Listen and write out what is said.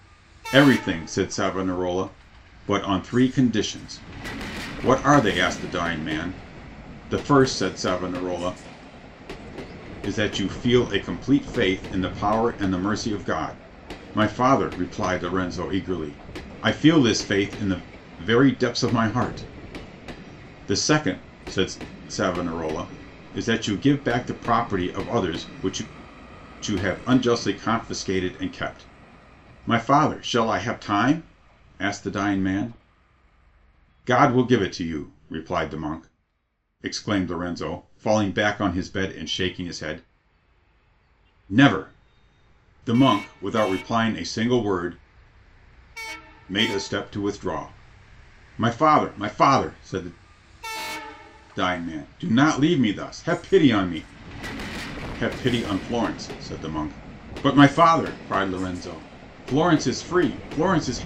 "Everything," said Savonarola, "but on 3 conditions." "What are they?" asked the dying man. "The first," said Savonarola, "is that you feel a complete faith in the power and the mercy of God." "My father," replied Lorenzo eagerly, "I feel this faith in the very depths of my heart." "The second," said Savonarola, "is that you give back the property of others which you have unjustly confiscated and kept." "My father, shall I have time?" asked the dying man. "God will give it to you," replied the monk. Exclaimed Lorenzo, falling back on his bed and shaking his head. "Never!" The monk, without replying a single word, made a step to withdraw. My father," said the dying man, "do not leave me thus. Have pity on me." "Have pity on Florence," said the monk. "But my father," cried Lorenzo, "Florence is free. Florence is